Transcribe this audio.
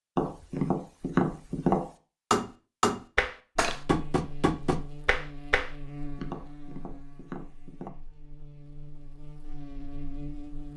(no speech)